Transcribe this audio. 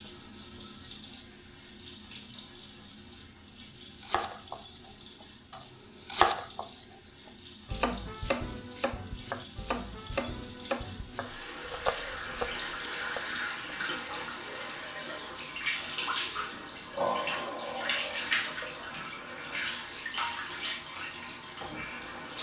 (no speech)